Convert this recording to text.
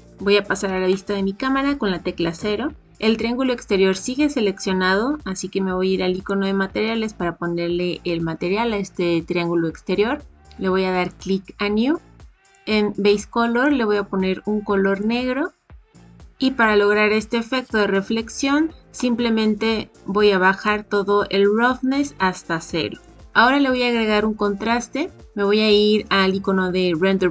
Voy a pasar a la vista de mi cámara con la tecla 0. El triángulo exterior sigue seleccionado, así que me voy a ir al icono de materiales para ponerle el material a este triángulo exterior. Le voy a dar clic a New. En Base Color le voy a poner un color negro. Y para lograr este efecto de reflexión, simplemente voy a bajar todo el roughness hasta 0. Ahora le voy a agregar un contraste. Me voy a ir al icono de Render